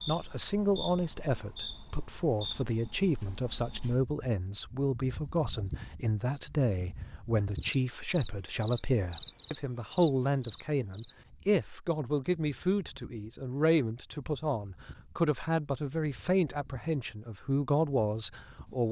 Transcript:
Not a single honest effort put forth for the achievement of such noble ends will be forgotten in that day when the chief shepherd shall appear. Give him the whole land of Canaan, if God will give me food to eat and raiment to put on, could have had but a very faint apprehension of who God was, or